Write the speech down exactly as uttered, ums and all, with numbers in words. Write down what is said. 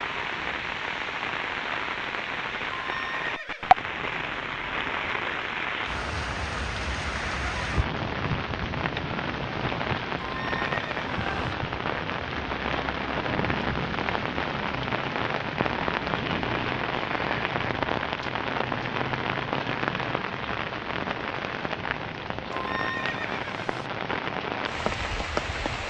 (no speech)